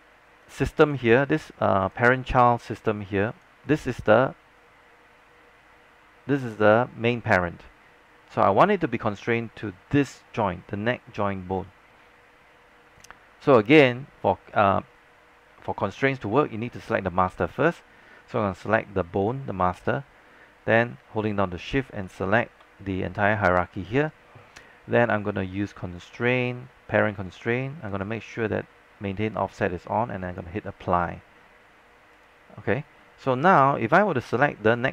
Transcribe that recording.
system here, this parent-child system here, this is the main parent. So I want it to be constrained to this joint, the neck joint bone. So again, for constraints to work, you need to select the master first. So I'm going to select the bone, the master, then holding down the shift and select the entire hierarchy here. Then I'm going to use constraint, parent constraint. I'm going to make sure that maintain offset is on, and I'm going to hit apply. Okay, so now if I were to select the neck